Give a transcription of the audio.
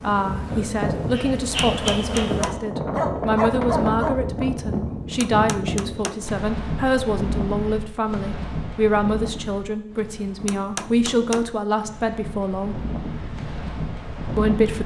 "Ah," he said, looking at a spot where his finger rested. "My mother was Margaret Beeton. She died when she was 47. Hers wasn't a long-lived family. We're our mother's children, Britty and me are. We shall go to our last bed before long." Owen bid for